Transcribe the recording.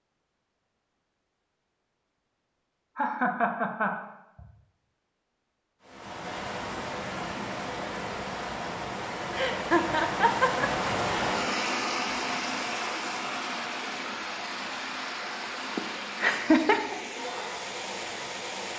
(no speech)